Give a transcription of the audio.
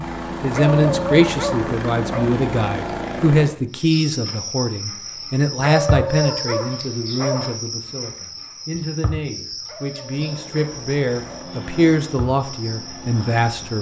His Eminence graciously provides me with a guide, who has the keys of the hoarding, and at last I penetrate into the rooms of the basilica, into the nave, which, being stripped bare, appears the loftier and vaster